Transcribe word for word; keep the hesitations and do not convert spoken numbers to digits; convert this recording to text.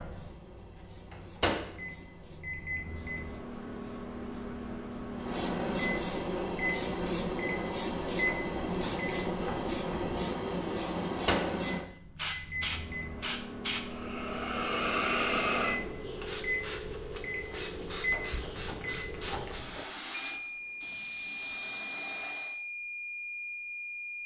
(no speech)